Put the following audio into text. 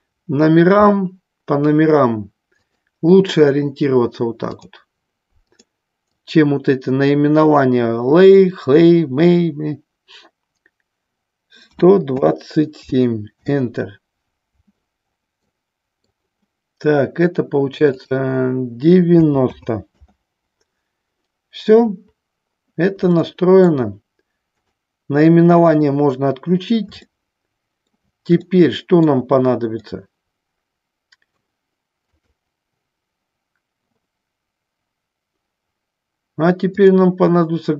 Номерам, по номерам лучше ориентироваться вот так вот, чем вот эти наименования Лей, Хлей, Мей. 127. Enter. Так, это получается 90. Все. Это настроено. Наименование можно отключить. Теперь что нам понадобится? А теперь нам понадобится